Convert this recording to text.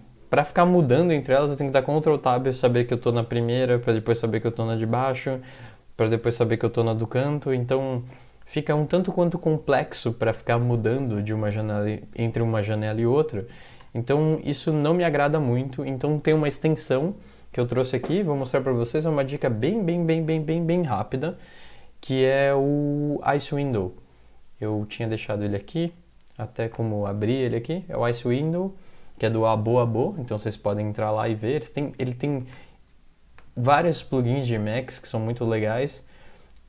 Para ficar mudando entre elas, eu tenho que dar Ctrl Tab e saber que eu tô na primeira, para depois saber que eu tô na de baixo, para depois saber que eu tô na do canto. Então fica um tanto quanto complexo para ficar mudando de uma janela, entre uma janela e outra. Então isso não me agrada muito. Então tem uma extensão que eu trouxe aqui, vou mostrar para vocês, é uma dica bem rápida, que é o Ice Window. Eu tinha deixado ele aqui, até como abrir ele aqui, é o Ice Window, que é do Abo, então vocês podem entrar lá e ver. Ele tem vários plugins de Emacs que são muito legais.